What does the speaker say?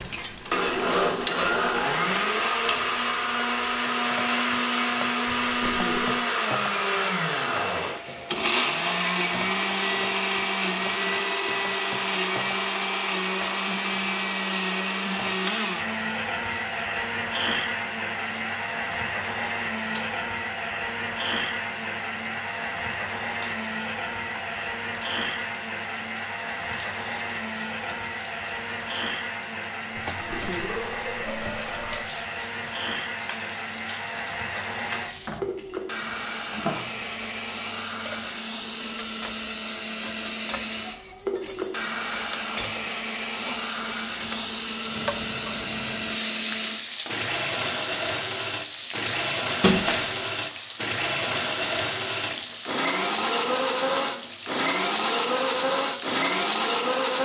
(no speech)